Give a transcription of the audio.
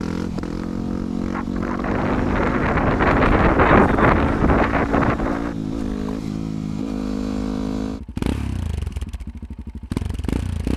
(no speech)